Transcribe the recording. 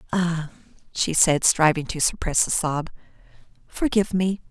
"Ah," she said, striving to suppress a sob. "Forgive me.